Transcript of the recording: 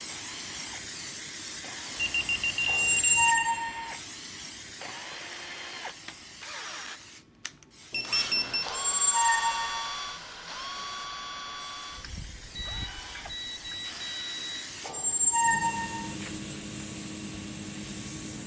(no speech)